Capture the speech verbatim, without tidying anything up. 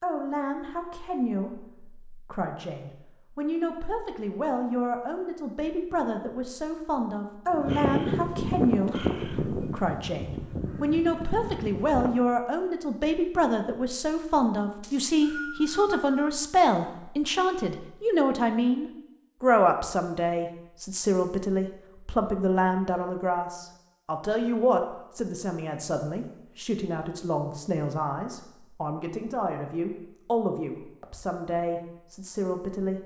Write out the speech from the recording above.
"Oh, lamb, how can you?" cried Jane, "when you know perfectly well you are our own little baby brother that we're so fond of." "Oh, lamb, how can you?" cried Jane, "when you know perfectly well you are our own little baby brother that we're so fond of. You see, he's sort of under a spell enchanted you know what I mean." "Grow up some day," said Cyril bitterly, plumping the lamb down on the grass. "I'll tell you what," said the Psammead suddenly, shooting out its long snail's eyes, "I'm getting tired of you all of you." "Some day," said Cyril bitterly.